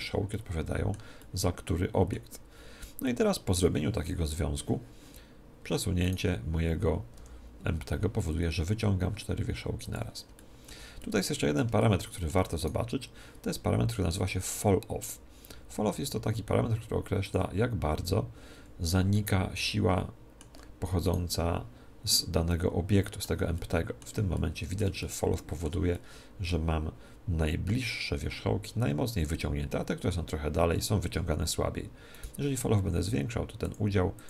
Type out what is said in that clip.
strzałki odpowiadają za który obiekt. No i teraz po zrobieniu takiego związku przesunięcie mojego emptego powoduje, że wyciągam 4 wierzchołki naraz. Tutaj jest jeszcze jeden parametr, który warto zobaczyć. To jest parametr, który nazywa się fall off. Fall off jest to taki parametr, który określa, jak bardzo zanika siła pochodząca z danego obiektu, z tego emptego. W tym momencie widać, że fall off powoduje, że mam najbliższe wierzchołki najmocniej wyciągnięte, a te, które są trochę dalej, są wyciągane słabiej. Jeżeli fall off będę zwiększał, to ten udział